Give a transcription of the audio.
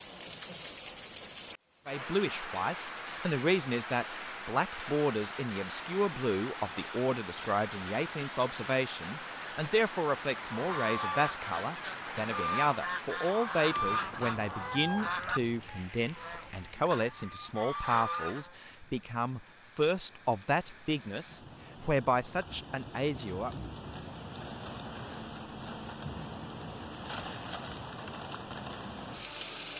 A bluish white, and the reason is that black borders in the obscure blue of the order described in the 18th observation, and therefore reflects more rays of that colour than of any other. For all vapours, when they begin to condense and coalesce into small parcels, become first of that bigness, whereby such an azure